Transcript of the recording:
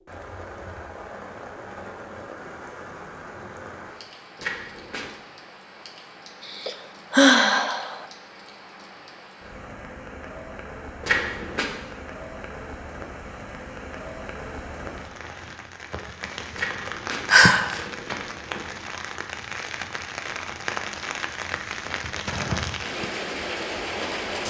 (no speech)